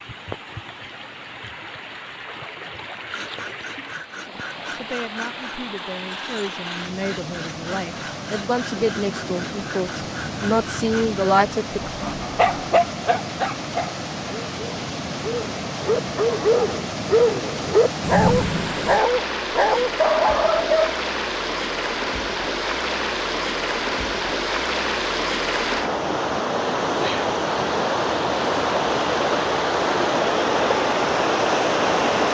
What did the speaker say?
But they have not repeated their incursion in the neighborhood of the lake. They've gone to get next door people, not seeing the light at the